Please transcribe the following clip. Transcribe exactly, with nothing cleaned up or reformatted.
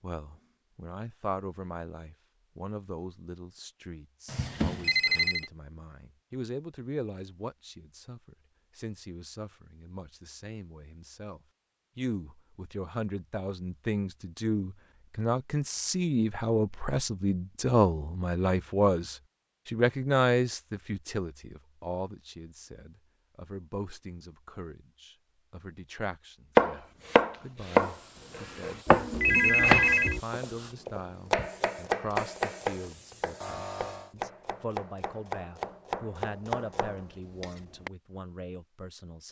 Well, when I thought over my life, one of those little streets always came into my mind. He was able to realize what she had suffered, since he was suffering in much the same way himself. You, with your hundred thousand things to do, cannot conceive how oppressively dull my life was. She recognized the futility of all that she had said, of her boastings of courage, of her detractions. Goodbye, she said, and Durrance climbed over the stile and crossed the fields. Followed by Colbert, who had not apparently warmed with one ray of personal